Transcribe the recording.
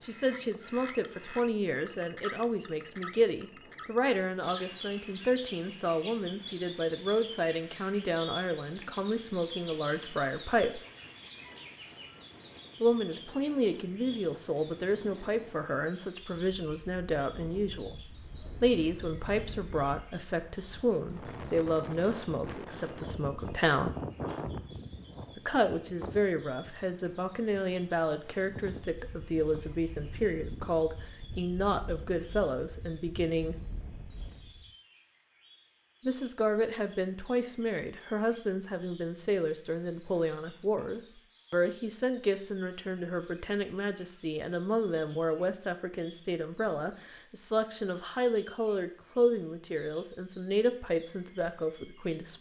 She said she had smoked it for 20 years, and it always makes me giddy. The writer, in August 1913, saw a woman seated by the roadside in County Down, Ireland, calmly smoking a large briar pipe. The woman is plainly a convivial soul, but there is no pipe for her, and such provision was no doubt unusual. Ladies, when pipes are brought, affect to swoon. They love no smoke except the smoke of town. The cut, which is very rough, has a bacchanalian ballad characteristic of the Elizabethan period, called "Ye Knot of Good Fellows," and beginning: Mrs. Garbutt had been twice married, her husbands having been sailors during the Napoleonic Wars. He sent gifts in return to Her Britannic Majesty, and among them were a West African state umbrella, a selection of highly coloured clothing materials, and some native pipes and tobacco for the Queen to smoke.